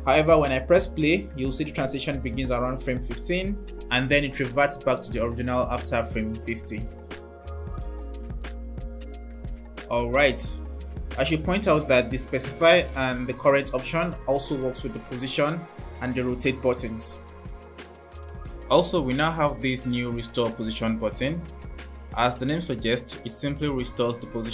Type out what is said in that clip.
However, when I press play, you'll see the transition begins around frame 15 and then it reverts back to the original after frame 50. Alright, I should point out that the specify and the current option also works with the position and the rotate buttons. Also, we now have this new restore position button. As the name suggests, it simply restores the position